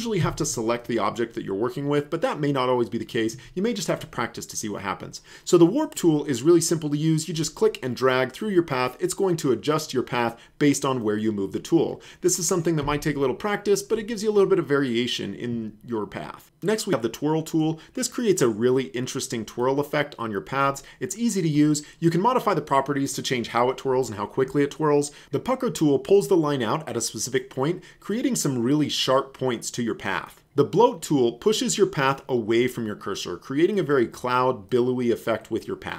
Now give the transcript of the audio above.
usually have to select the object that you're working with, but that may not always be the case. You may just have to practice to see what happens. So the warp tool is really simple to use. You just click and drag through your path. It's going to adjust your path based on where you move the tool. This is something that might take a little practice, but it gives you a little bit of variation in your path. Next, we have the twirl tool. This creates a really interesting twirl effect on your paths. It's easy to use. You can modify the properties to change how it twirls and how quickly it twirls. The pucker tool pulls the line out at a specific point, creating some really sharp points to your path. The bloat tool pushes your path away from your cursor, creating a very cloud, billowy effect with your path.